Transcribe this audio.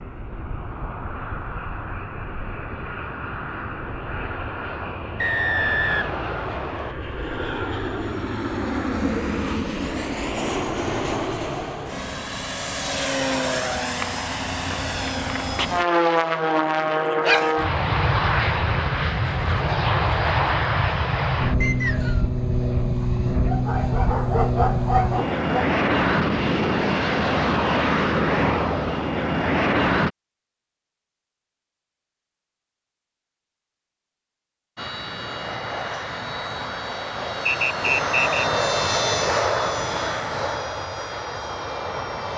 (no speech)